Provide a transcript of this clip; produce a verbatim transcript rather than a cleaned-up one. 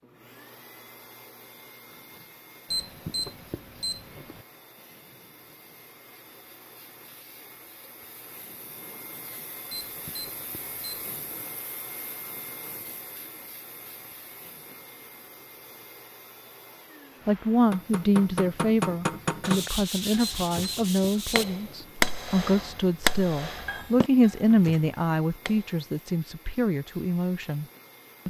Like one who deemed their favor in the present enterprise of no importance. Uncle stood still, looking his enemy in the eye with features that seemed superior to emotion.